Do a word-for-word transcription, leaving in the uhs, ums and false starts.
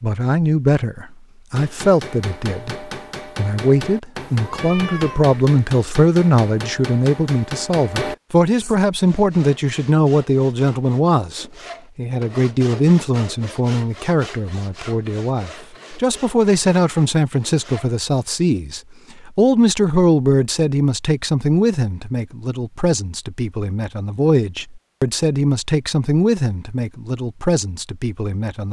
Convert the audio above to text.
But I knew better. I felt that it did, and I waited and clung to the problem until further knowledge should enable me to solve it. For it is perhaps important that you should know what the old gentleman was. He had a great deal of influence in forming the character of my poor dear wife. Just before they set out from San Francisco for the South Seas, old Mister Hurlbird said he must take something with him to make little presents to people he met on the voyage. Said he must take something with him to make little presents to people he met on the